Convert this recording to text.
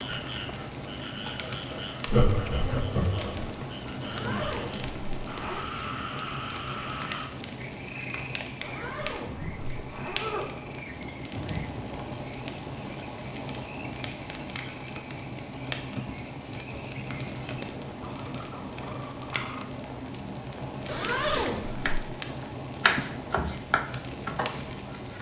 (no speech)